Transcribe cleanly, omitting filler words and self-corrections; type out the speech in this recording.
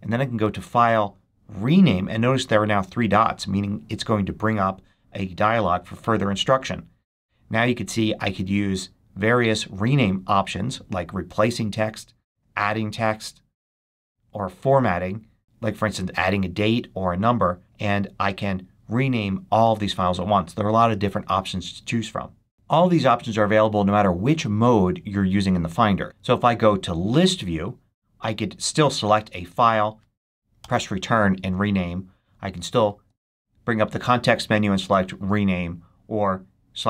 And then I can go to File, Rename, and notice there are now 3 dots, meaning it's going to bring up a dialog for further instruction. Now you can see I could use various rename options like replacing text, adding text, or formatting, like for instance adding a date or a number, and I can rename all of these files at once. There are a lot of different options to choose from. All of these options are available no matter which mode you're using in the Finder. So if I go to List View, I could still select a file, press Return, and rename. I can still bring up the context menu and select Rename, or